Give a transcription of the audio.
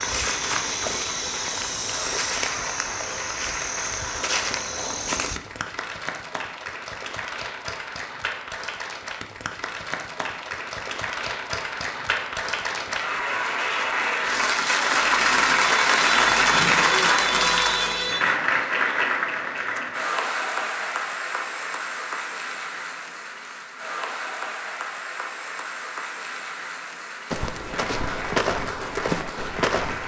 (no speech)